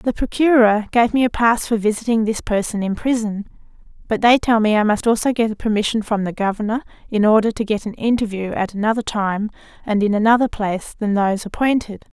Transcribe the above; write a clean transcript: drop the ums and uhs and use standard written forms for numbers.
The procurer gave me a pass for visiting this person in prison, but they tell me I must also get permission from the governor in order to get an interview at another time and in another place than those appointed.